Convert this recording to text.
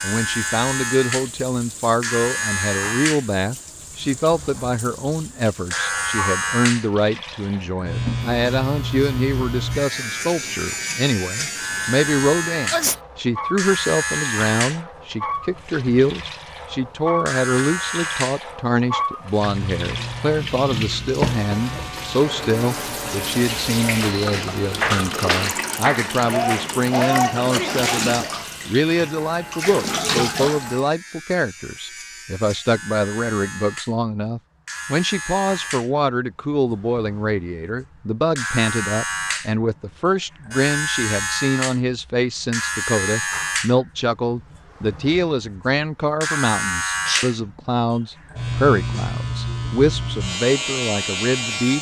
And when she found a good hotel in Fargo and had a real bath, she felt that by her own efforts, she had earned the right to enjoy it. I had a hunch you and he were discussing sculpture. Anyway, maybe Rodin. She threw herself on the ground. She kicked her heels. She tore at her loosely caught, tarnished blonde hair. Claire thought of the still hand, so still that she had seen under the edge of the upturned car. I could probably spring in and tell her stuff about really a delightful book, so full of delightful characters, if I stuck by the rhetoric books long enough. When she paused for water to cool the boiling radiator, the bug panted up, and with the first grin she had seen on his face since Dakota, Milt chuckled, "The teal is a grand car for mountains, of clouds, prairie clouds, wisps of vapor like a ribbed beach,